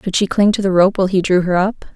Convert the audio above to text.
Did she cling to the rope while he drew her up?